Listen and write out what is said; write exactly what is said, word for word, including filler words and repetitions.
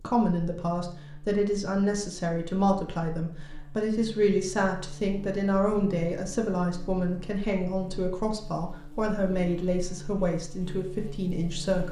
common in the past that it is unnecessary to multiply them, but it is really sad to think that in our own day a civilized woman can hang on to a crossbar while her maid laces her waist into a fifteen inch circle.